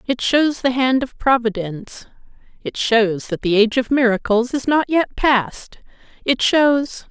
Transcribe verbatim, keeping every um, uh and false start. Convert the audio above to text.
It shows the hand of providence. It shows that the age of miracles is not yet past. It shows